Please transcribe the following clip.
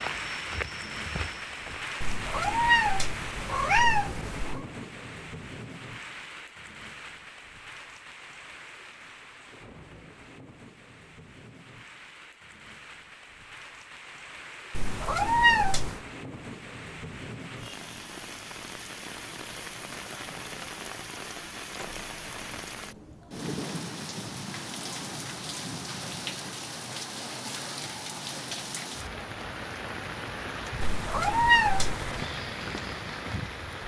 (no speech)